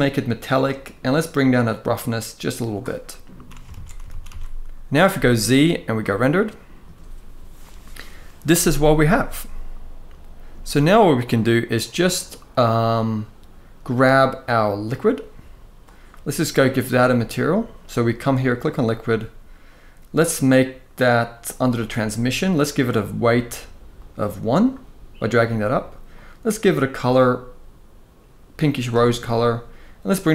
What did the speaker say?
Make it metallic, and let's bring down that roughness just a little bit. Now if we go Z and we go rendered, this is what we have. So now what we can do is just grab our liquid. Let's just go give that a material. So we come here, click on liquid. Let's make that under the transmission. Let's give it a weight of 1 by dragging that up. Let's give it a color, pinkish rose color. And let's bring